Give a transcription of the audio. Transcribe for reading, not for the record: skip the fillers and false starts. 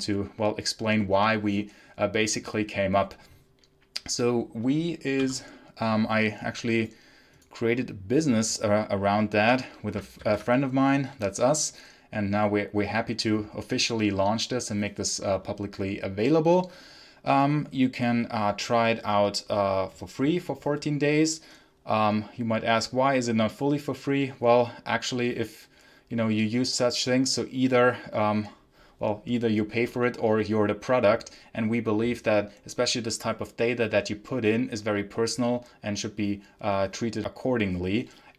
to, well, explain why we basically came up. So we is, I actually created a business around that with a friend of mine, that's us. And now we're happy to officially launch this and make this publicly available. You can try it out for free for 14 days. You might ask, why is it not fully for free? Well, actually, if you use such things, so either either you pay for it or you're the product, and we believe that especially this type of data that you put in is very personal and should be treated accordingly.